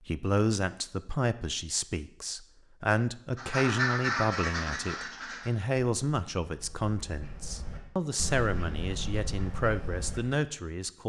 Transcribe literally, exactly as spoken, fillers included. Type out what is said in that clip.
He blows at the pipe as she speaks, and, occasionally bubbling at it, inhales much of its contents. While the ceremony is yet in progress, the notary is called